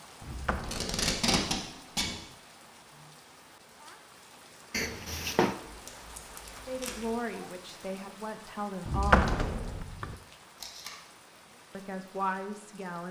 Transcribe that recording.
Glory which they had once held in awe, like as wise, gallant